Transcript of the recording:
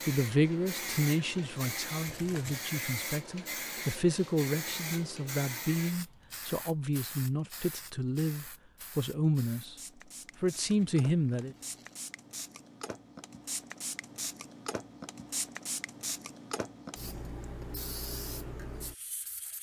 to the vigorous, tenacious vitality of the Chief Inspector, the physical wretchedness of that being, so obviously not fitted to live, was ominous, for it seemed to him that it